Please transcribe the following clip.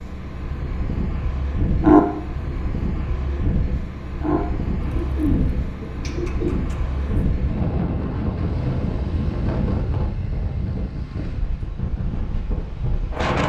(no speech)